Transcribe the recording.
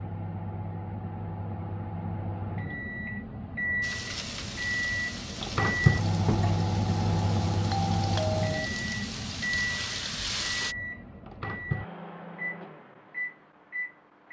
(no speech)